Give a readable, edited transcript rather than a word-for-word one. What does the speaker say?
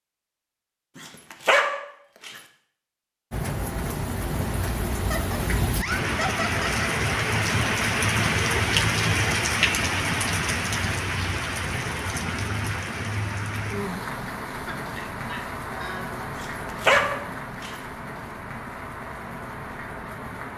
(no speech)